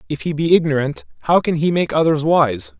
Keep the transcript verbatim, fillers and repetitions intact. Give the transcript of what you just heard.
If he be ignorant, how can he make others wise?